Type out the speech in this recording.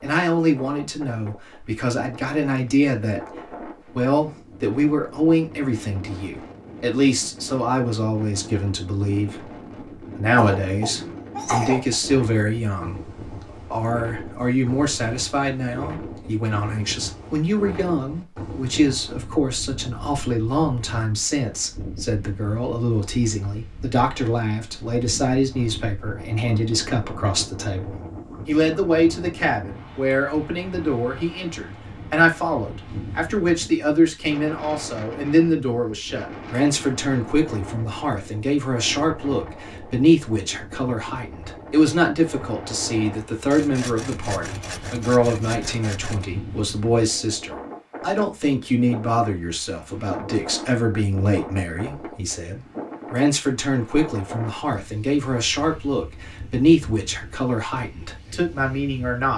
And I only wanted to know because I'd got an idea that, well, that we were owing everything to you. At least, so I was always given to believe. Nowadays, and Dick is still very young. Are you more satisfied now? He went on anxiously. When you were young, which is, of course, such an awfully long time since, said the girl, a little teasingly. The doctor laughed, laid aside his newspaper, and handed his cup across the table. He led the way to the cabin, where, opening the door, he entered, and I followed, after which the others came in also, and then the door was shut. Ransford turned quickly from the hearth and gave her a sharp look, beneath which her color heightened. It was not difficult to see that the third member of the party, a girl of 19 or 20, was the boy's sister. I don't think you need bother yourself about Dick's ever being late, Mary, he said. Ransford turned quickly from the hearth and gave her a sharp look, beneath which her color heightened. Took my meaning or not,